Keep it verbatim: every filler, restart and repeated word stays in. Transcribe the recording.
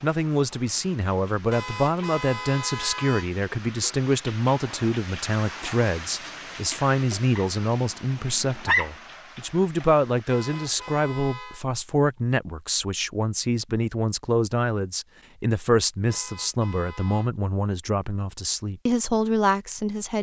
Nothing was to be seen, however, but at the bottom of that dense obscurity there could be distinguished a multitude of metallic threads, as fine as needles and almost imperceptible, which moved about like those indescribable phosphoric networks which one sees beneath one's closed eyelids in the first mists of slumber at the moment when one is dropping off to sleep. His hold relaxed and his head